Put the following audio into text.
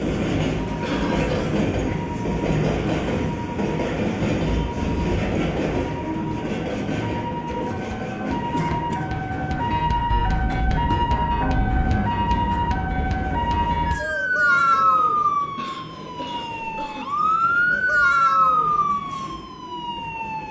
(no speech)